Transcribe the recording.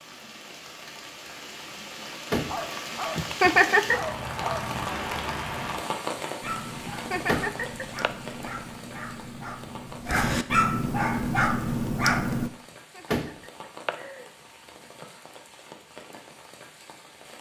(no speech)